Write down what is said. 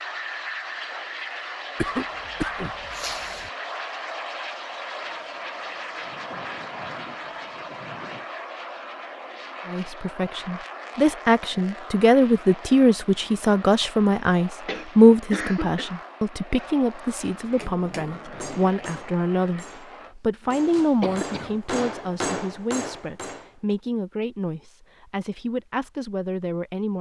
Nice perfection. This action, together with the tears which he saw gush from my eyes, moved his compassion to picking up the seeds of the pomegranate, one after another. But finding no more, he came towards us with his wings spread, making a great noise, as if he would ask us whether there were any more.